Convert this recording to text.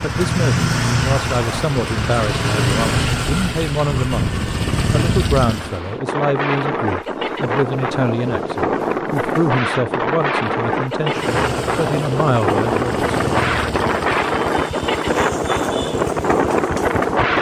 At this moment, whilst I was somewhat embarrassed and overwhelmed, in came one of the monks, a little brown fellow as lively as a Greek, and with an Italian accent, who threw himself at once into the contention, but in a mild way.